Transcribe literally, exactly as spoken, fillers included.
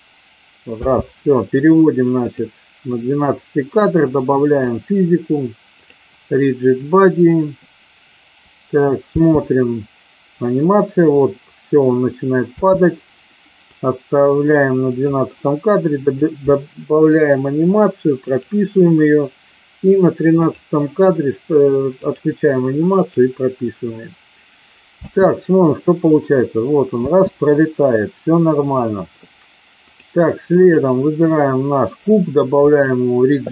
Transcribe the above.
Вот раз, все, переводим, значит, на двенадцатый кадр, добавляем физику, Rigid Body. Так, смотрим анимация, вот, все, он начинает падать. Оставляем на двенадцатом кадре, добавляем анимацию, прописываем ее. И на тринадцатом кадре отключаем анимацию и прописываем ее. Так, смотрим, что получается. Вот он, раз, пролетает, все нормально. Так, следом выбираем наш куб, добавляем его Rigid